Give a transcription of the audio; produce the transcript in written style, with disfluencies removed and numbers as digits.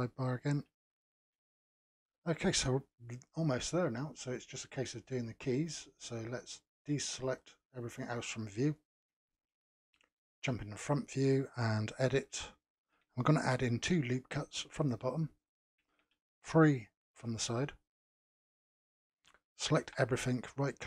Sidebar again. Okay, so we're almost there now, so it's just a case of doing the keys. So let's deselect everything else from view, jump in the front view and edit. We're going to add in 2 loop cuts from the bottom, 3 from the side. Select everything, right